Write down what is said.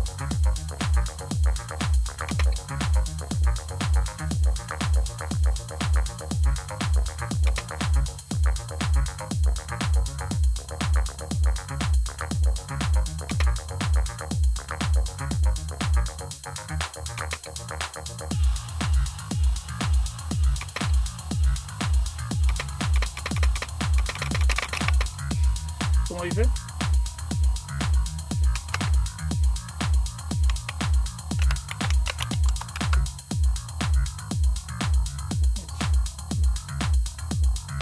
Comment il fait?